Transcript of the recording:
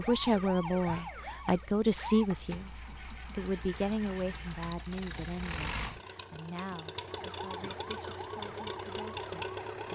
Wish I were a boy. I'd go to sea with you. It would be getting away from bad news at any rate. And now, there's hardly a creature close as the doorstep.